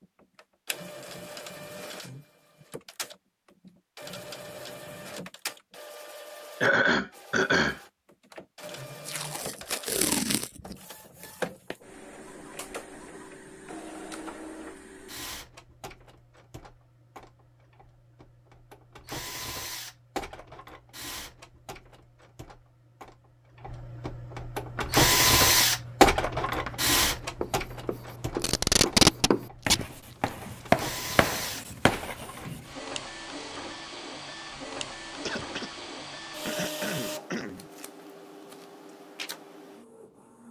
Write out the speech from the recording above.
(no speech)